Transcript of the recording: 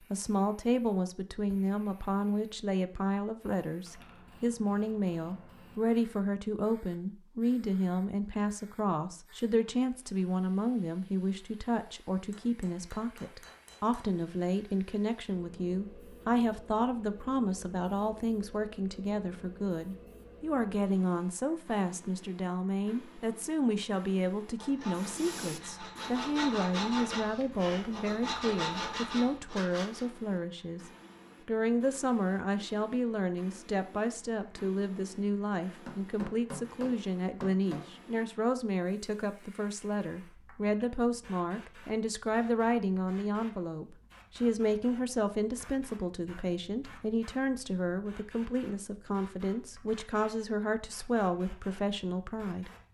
A small table was between them, upon which lay a pile of letters, his morning mail, ready for her to open, read to him, and pass across, should there chance to be one among them he wished to touch or to keep in his pocket. Often of late, in connection with you, I have thought of the promise about all things working together for good. You are getting on so fast, Mr. Dalmain, that soon we shall be able to keep no secrets. The handwriting is rather bold and very clear, with no twirls or flourishes. During the summer I shall be learning step by step to live this new life in complete seclusion at Gleneesh. Nurse Rosemary took up the first letter, read the postmark, and described the writing on the envelope. She is making herself indispensable to the patient, and he turns to her with a completeness of confidence which causes her heart to swell with professional pride.